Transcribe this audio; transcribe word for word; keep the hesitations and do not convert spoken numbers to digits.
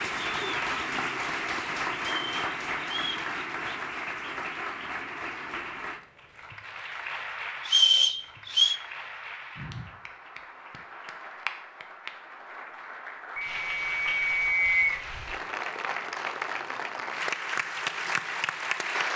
(no speech)